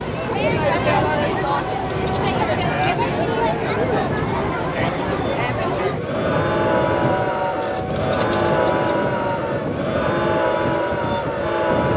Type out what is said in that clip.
(no speech)